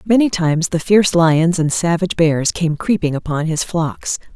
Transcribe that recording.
Many times the fierce lions and savage bears came creeping upon his flocks,